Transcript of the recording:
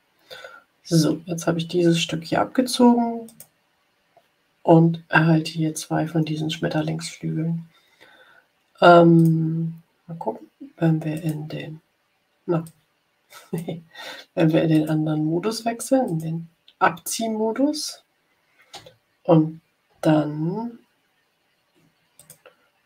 So, jetzt habe ich dieses Stück hier abgezogen und erhalte hier 2 von diesen Schmetterlingsflügeln. Mal gucken, wenn wir in den anderen Modus wechseln, in den Abziehmodus, und dann